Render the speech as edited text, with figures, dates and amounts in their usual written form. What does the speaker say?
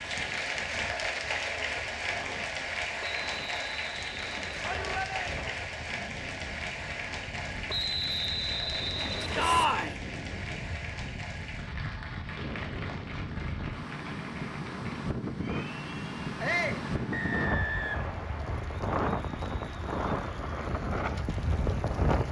(no speech)